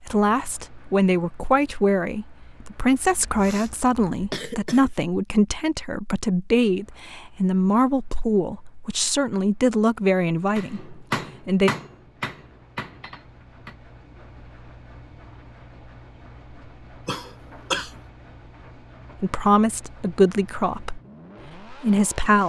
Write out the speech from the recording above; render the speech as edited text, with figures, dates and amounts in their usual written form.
At last, when they were quite weary, the princess cried out suddenly that nothing would content her but to bathe in the marble pool, which certainly did look very inviting. And they promised a goodly crop. In his palace,